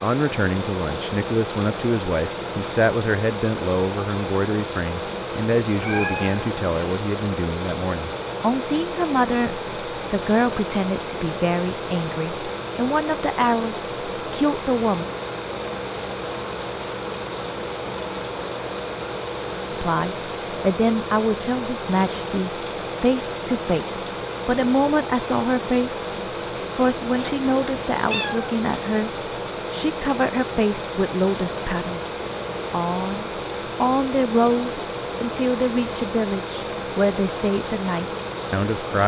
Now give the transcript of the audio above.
On returning to lunch, Nicholas went up to his wife, who sat with her head bent low over her embroidery frame, and as usual began to tell her what he had been doing that morning. On seeing her mother, the girl pretended to be very angry, and one of the arrows killed the woman. And then I will tell His Majesty face to face. But the moment I saw her face, for when she noticed that I was looking at her, she covered her face with lotus petals. On they rode until they reached a village, where they stayed the night. The sound of cries